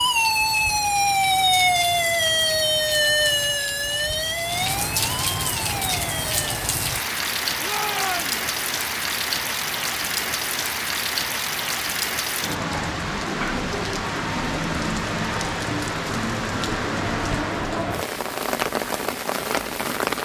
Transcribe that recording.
(no speech)